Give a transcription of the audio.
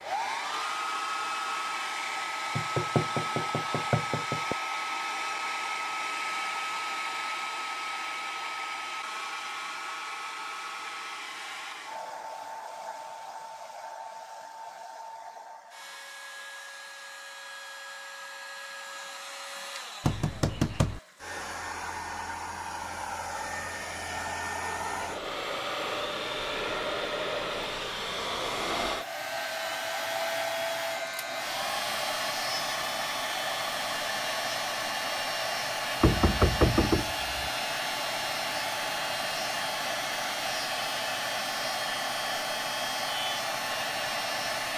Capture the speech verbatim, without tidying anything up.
(no speech)